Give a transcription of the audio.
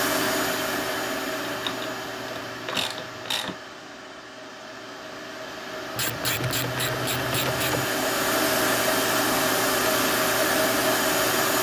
(no speech)